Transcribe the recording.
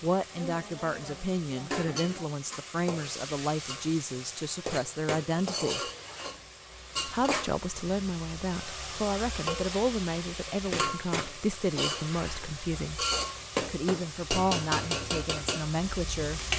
What, in Dr. Barton's opinion, could have influenced the framers of the life of Jesus to suppress their identity? Hardest job was to learn my way about, for I reckon that of all the mazes that ever were contrived, this city is the most confusing. Could even for Paul not have taken its nomenclature